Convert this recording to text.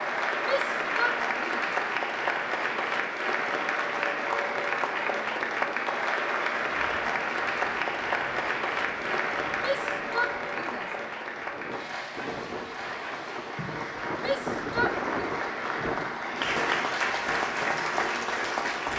Mr.